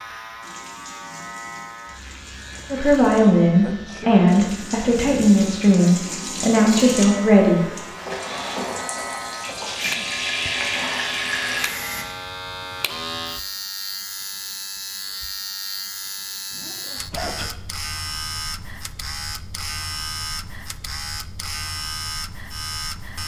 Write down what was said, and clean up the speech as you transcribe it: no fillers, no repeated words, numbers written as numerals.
Took her violin, and, after tightening its strings, announced herself ready.